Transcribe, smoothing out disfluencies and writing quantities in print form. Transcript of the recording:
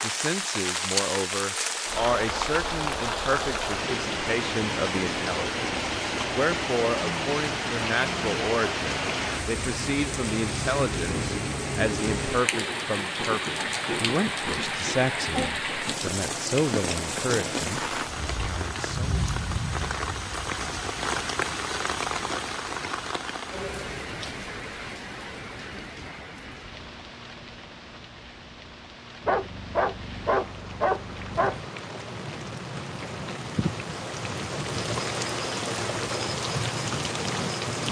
The senses, moreover, are a certain imperfect participations of the intelligence. Wherefore, according to their natural origin, they proceed from the intelligence as the imperfect from the perfect. He went first to Saxony, but met so little encouragement.